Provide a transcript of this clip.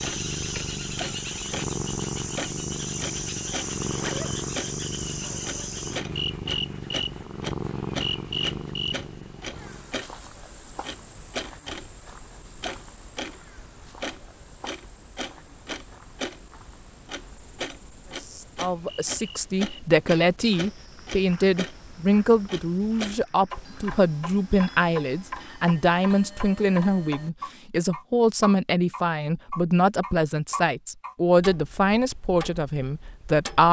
Of 60, décolleté, painted, wrinkled with rouge up to her drooping eyelids, and diamonds twinkling in her wig, is a wholesome and edifying, but not a pleasant sight. Ordered the finest portrait of him that